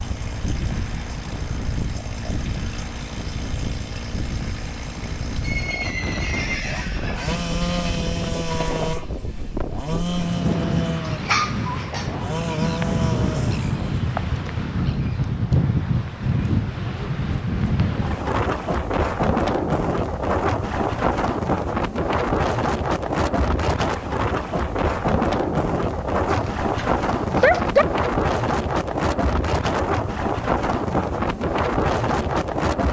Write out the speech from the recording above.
(no speech)